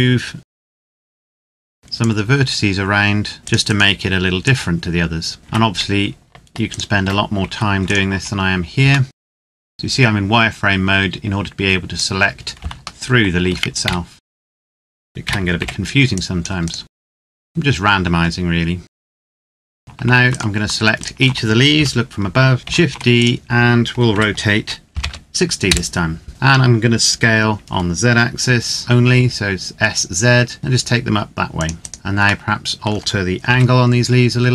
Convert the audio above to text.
move some of the vertices around just to make it a little different to the others. And obviously you can spend a lot more time doing this than I am here. So you see I'm in wireframe mode in order to be able to select through the leaf itself. It can get a bit confusing sometimes. I'm just randomizing really. And now I'm going to select each of the leaves, look from above, Shift D, and we'll rotate 60 this time. And I'm going to scale on the Z axis only, so it's SZ, and just take them up that way. And now perhaps alter the angle on these leaves a little.